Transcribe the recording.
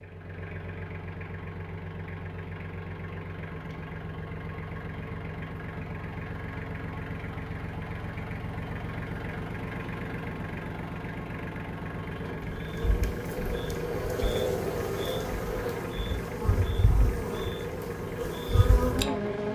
(no speech)